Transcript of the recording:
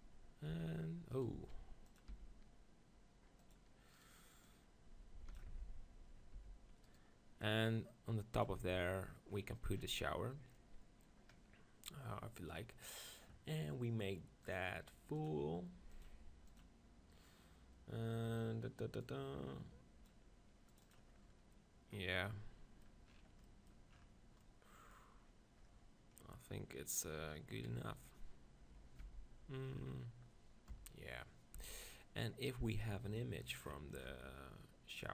And oh, and on the top of there we can put a shower if you like, and we make that full. And yeah, I think it's good enough. Yeah, and if we have an image from the shower